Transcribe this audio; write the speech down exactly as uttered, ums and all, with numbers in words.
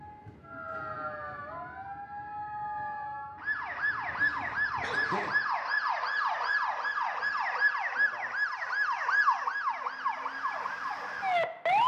(no speech)